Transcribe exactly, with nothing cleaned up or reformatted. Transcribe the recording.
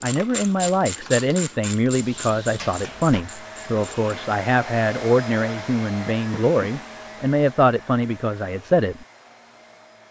I never in my life said anything merely because I thought it funny, though of course I have had ordinary human vainglory, and may have thought it funny because I had said it.